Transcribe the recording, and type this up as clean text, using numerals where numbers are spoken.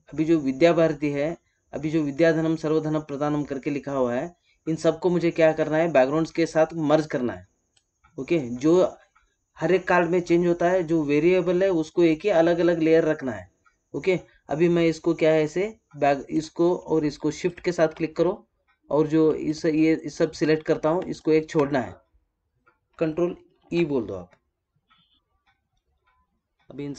अभी जो विद्या भारती है, अभी जो विद्याधनम सर्वधन प्रदानम करके लिखा हुआ है, इन सबको मुझे क्या करना है, बैकग्राउंड्स के साथ मर्ज करना है। ओके, जो हर एक कार्ड में चेंज होता है, जो वेरिएबल है उसको एक ही अलग अलग लेयर रखना है। ओके, अभी मैं इसको क्या है, ऐसे इसको और इसको शिफ्ट के साथ क्लिक करो और जो ये सब सिलेक्ट करता हूँ, इसको एक छोड़ना है, कंट्रोल ई बोल दो आप। अभी इन